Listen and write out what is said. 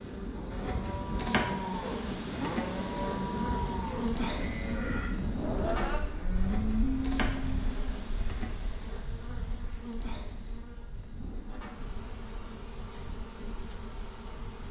(no speech)